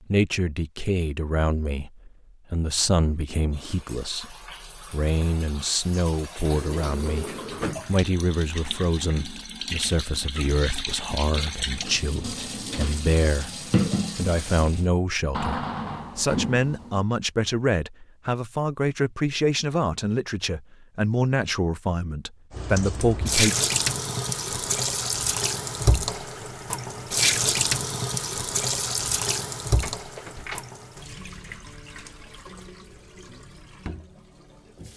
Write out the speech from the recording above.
Nature decayed around me, and the sun became heatless. Rain and snow poured around me. Mighty rivers were frozen. The surface of the earth was hard and chilled and bare, and I found no shelter. Such men are much better read, have a far greater appreciation of art and literature, and more natural refinement than the porky-pate.